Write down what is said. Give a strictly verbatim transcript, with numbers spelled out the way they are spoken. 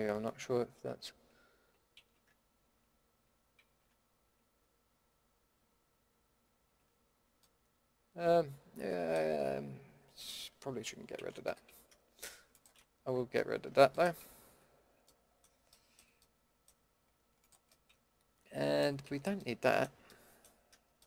I'm not sure if that's... Um, yeah, um, probably shouldn't get rid of that. I will get rid of that though. And we don't need that.